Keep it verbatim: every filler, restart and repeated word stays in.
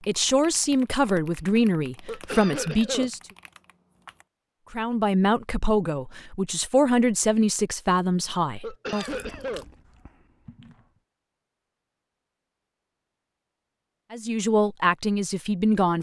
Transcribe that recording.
Its shores seem covered with greenery, from its beaches to crowned by Mount Kapogo, which is four hundred seventy-six fathoms high. As usual, acting as if he'd been gone